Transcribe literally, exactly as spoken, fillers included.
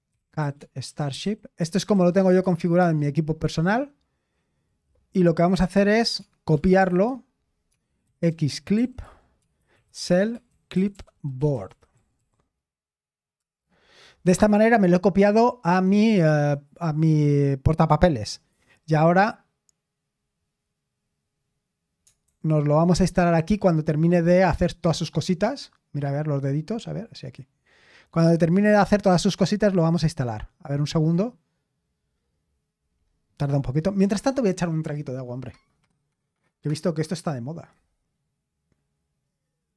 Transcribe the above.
cat starship. Esto es como lo tengo yo configurado en mi equipo personal. Y lo que vamos a hacer es copiarlo. Xclip, cell, clipboard. De esta manera me lo he copiado a mi, uh, a mi portapapeles. Y ahora nos lo vamos a instalar aquí cuando termine de hacer todas sus cositas. Mira, a ver los deditos, a ver, así aquí. Cuando termine de hacer todas sus cositas lo vamos a instalar. A ver, un segundo. Tarda un poquito. Mientras tanto voy a echar un traguito de agua, hombre. He visto que esto está de moda.